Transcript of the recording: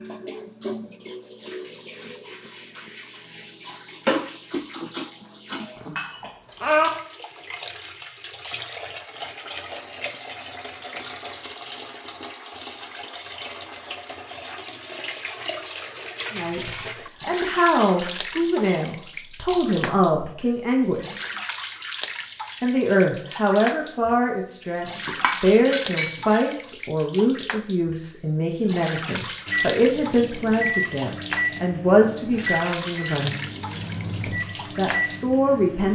And Hal Rivendell told him of King Anguish, and the earth, however far it stretched, bears no spice or root of use in making medicine, but it had been planted there, and was to be found in abundance. That sore, repentant